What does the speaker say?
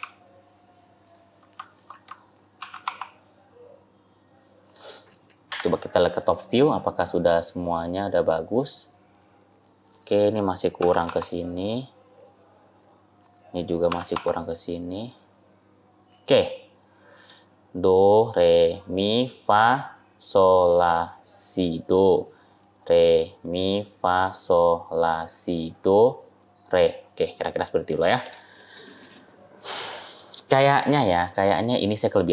Coba kita lihat ke top view, apakah sudah semuanya udah bagus. Oke, ini masih kurang ke sini. Ini juga masih kurang ke sini. Oke. Do, re, mi, fa, sol, la, si, do. Re, mi, fa, sol, la, si, do, re. Oke, kira-kira seperti itu ya. Kayaknya ini saya kelebihan.